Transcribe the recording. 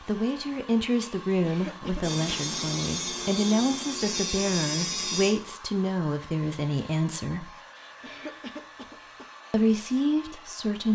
The wager enters the room with a letter for me and announces that the bearer waits to know if there is any answer. I received certain